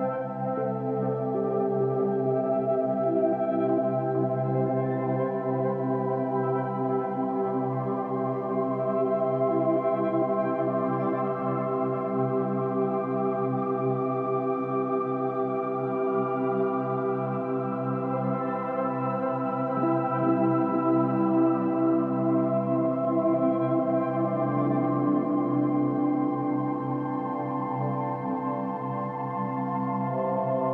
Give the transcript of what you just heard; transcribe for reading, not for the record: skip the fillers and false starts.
(no speech)